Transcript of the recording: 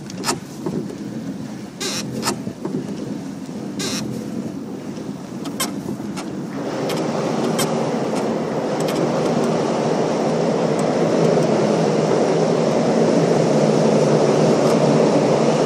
(no speech)